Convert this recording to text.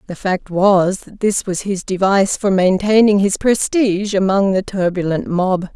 The fact was that this was his device for maintaining his prestige among the turbulent mob.